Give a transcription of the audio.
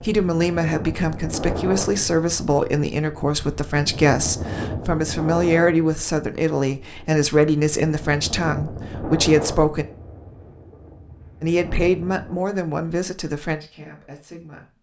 Peter Malema had become conspicuously serviceable in the intercourse with the French guests, from his familiarity with southern Italy and his readiness in the French tongue, which he had spoken. And he had paid more than one visit to the French camp at Sigma.